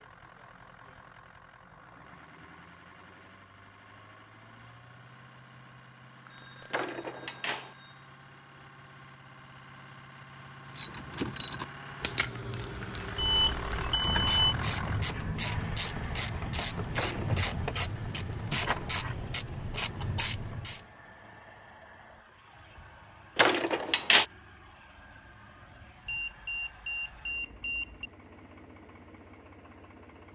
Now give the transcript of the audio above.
(no speech)